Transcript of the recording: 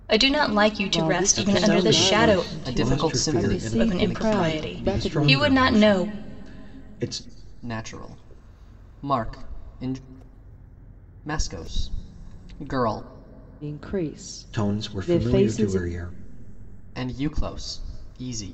I do not like you to rest even under the shadow of an impropriety. He would not know. It's natural. Mark. Mascos. Girl. Increase. Tones were familiar to her ear. And Euclos. Easy.